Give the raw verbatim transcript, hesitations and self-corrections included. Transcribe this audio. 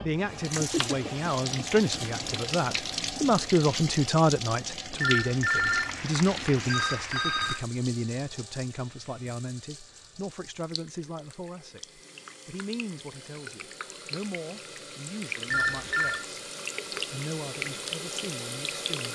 Being active most of waking hours, and strenuously active at that, the musker is often too tired at night to read anything. He does not feel the necessity for becoming a millionaire to obtain comforts like the Alimentive, nor for extravagances like the thoracic. But he means what he tells you. No more, and usually not much less. And no other is ever seen in the extreme